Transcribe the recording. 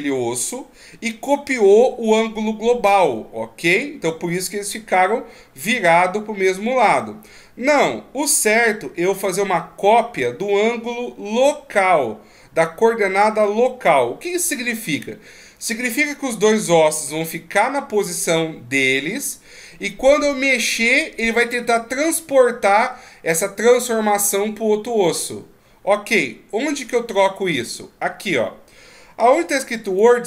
osso e copiou o ângulo global, ok? Então, por isso que eles ficaram virados para o mesmo lado. Não, o certo é eu fazer uma cópia do ângulo local, da coordenada local. O que isso significa? Significa que os dois ossos vão ficar na posição deles e quando eu mexer, ele vai tentar transportar essa transformação para o outro osso. Ok, onde que eu troco isso? Aqui, ó. Aonde está escrito Word